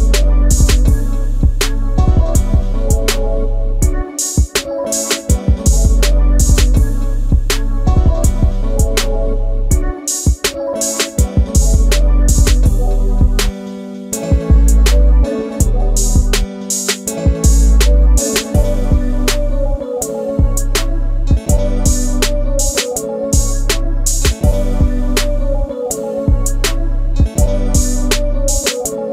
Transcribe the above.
(no speech)